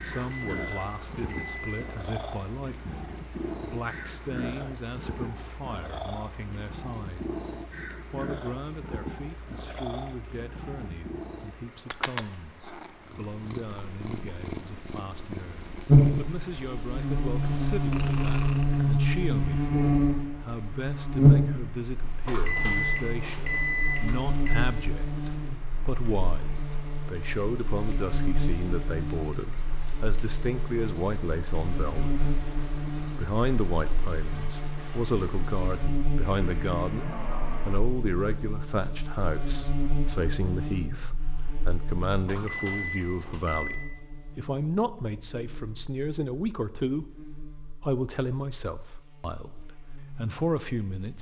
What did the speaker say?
Some were blasted and split as if by lightning, black stains as from fire marking their sides, while the ground at their feet was strewn with dead fir needles and heaps of cones, blown down in the gales of past years. But Mrs. Yeobright had well considered all that, and she only thought how best to make her visit appear to Eustacia not abject but wise. They showed upon the dusky scene that they bordered, as distinctly as white lace on velvet. Behind the white palings was a little garden. Behind the garden, an old irregular thatched house, facing the heath, and commanding a full view of the valley. "If I'm not made safe from sneers in a week or two, I will tell him myself." And for a few minutes